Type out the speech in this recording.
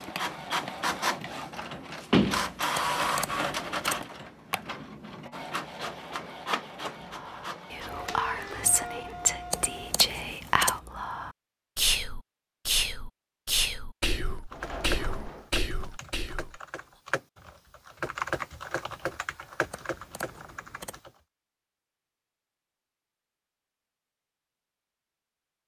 (no speech)